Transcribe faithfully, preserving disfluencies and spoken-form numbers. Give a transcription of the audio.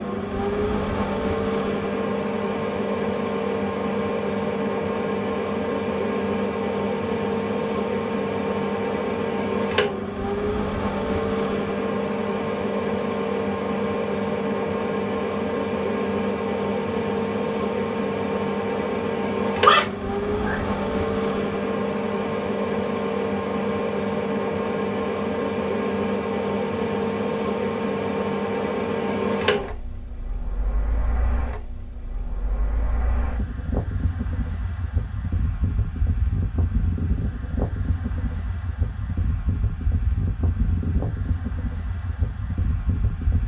(no speech)